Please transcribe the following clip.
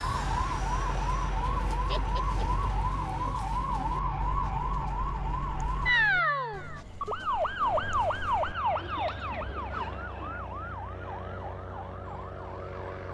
(no speech)